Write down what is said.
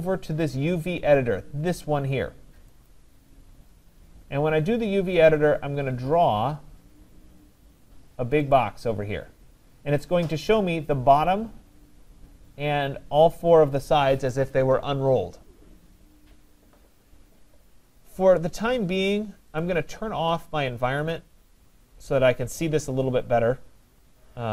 over to this UV editor, this one here. And when I do the UV editor, I'm going to draw a big box over here. And it's going to show me the bottom and all 4 of the sides as if they were unrolled. For the time being, I'm going to turn off my environment so that I can see this a little bit better.